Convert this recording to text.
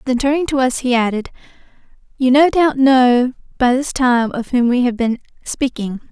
Then turning to us, he added, "You no doubt know by this time of whom we have been speaking.